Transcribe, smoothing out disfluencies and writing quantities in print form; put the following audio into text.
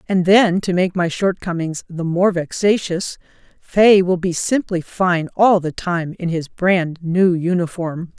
And then, to make my shortcomings the more vexatious, Fei will be simply fine all the time in his brand new uniform.